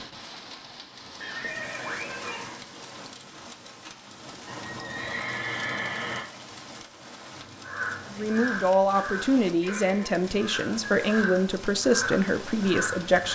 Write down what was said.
removed all opportunities and temptations for England to persist in her previous objections.